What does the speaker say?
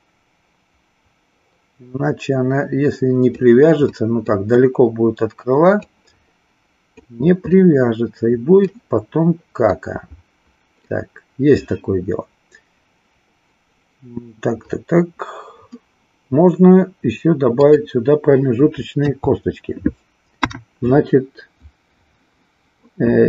Иначе она, если не привяжется, ну так далеко будет от крыла, не привяжется и будет потом кака. Так, есть такое дело. Так. Можно еще добавить сюда промежуточные косточки. Значит,